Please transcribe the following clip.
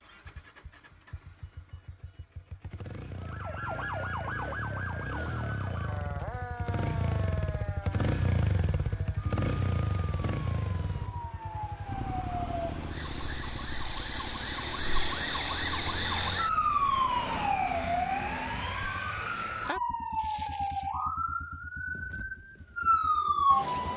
(no speech)